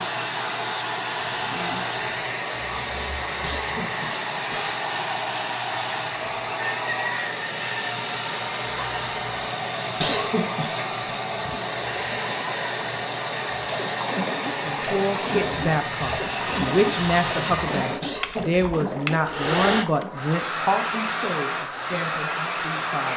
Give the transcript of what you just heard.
Poor Kit Babcock. Which Master Huckleberry? There was not one but went heart and soul to stamp her feet proud.